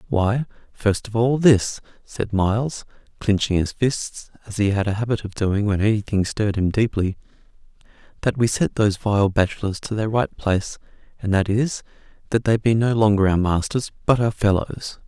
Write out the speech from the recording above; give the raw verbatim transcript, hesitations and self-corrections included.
"Why, first of all, this," said Miles, clenching his fists, as he had a habit of doing when anything stirred him deeply, "that we set those vile bachelors to their right place, and that is, that they be no longer our masters, but our fellows."